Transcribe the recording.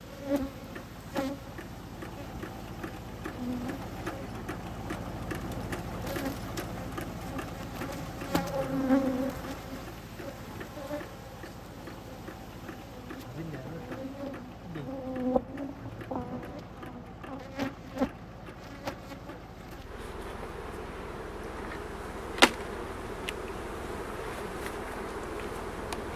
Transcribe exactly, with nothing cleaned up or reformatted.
(no speech)